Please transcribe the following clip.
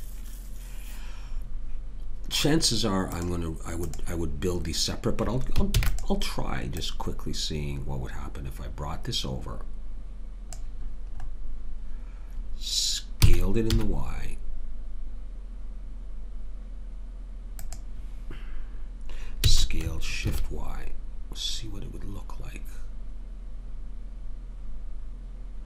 Chances are I would build these separate, but I'll try just quickly seeing what would happen if I brought this over, scaled it in the Y. Scaled Shift Y. Let's see what it would look like.